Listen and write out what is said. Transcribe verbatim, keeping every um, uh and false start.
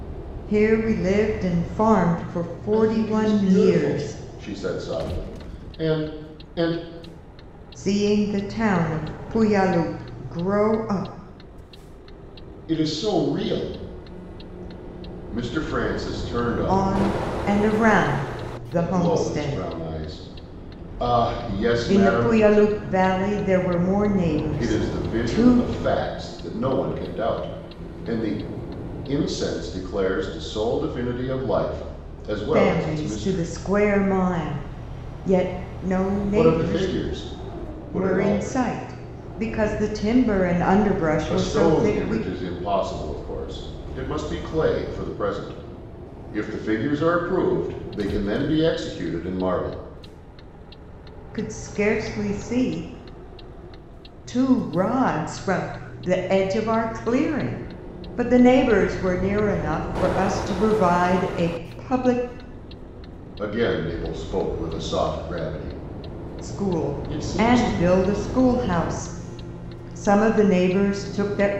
Here we lived and farmed for forty-one years, she said softly. And, and... Seeing the town of Puyallup grow up. It is so real. Mister Francis turned on, on and around the homestead. Brown eyes. Uh, yes, In madam. the Puyallup Valley, there were more neighbors. It is the vision of facts that no one can doubt. And the incense declares the sole divinity of life, as well Families as its to the square mile, yet no neighbors what of the figures? were in sight, because the timber and underbrush were so thick. A stone image is impossible, of course. It must be clay for the present. If the figures are approved, they can then be executed in marble. Could scarcely see two rods from the edge of our clearing. But the neighbors were near enough for us to provide a public... Again, Mabel spoke with a soft gravity. ...school and build a schoolhouse. Some of the neighbors took their